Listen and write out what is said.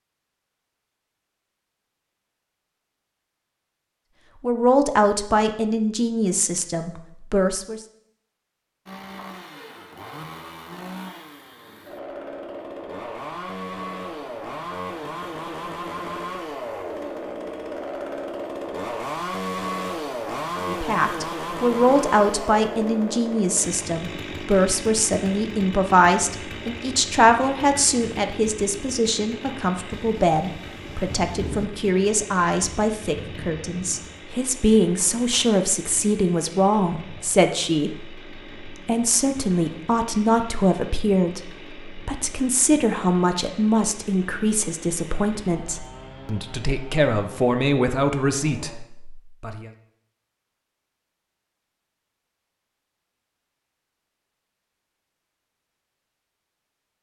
were rolled out by an ingenious system. Bursts were rolled out by an ingenious system. Bursts were suddenly improvised, and each traveler had soon at his disposition a comfortable bed, protected from curious eyes by thick curtains. "His being so sure of succeeding was wrong," said she, "and certainly ought not to have appeared. But consider how much it must increase his disappointment." "And to take care of for me without a receipt. But he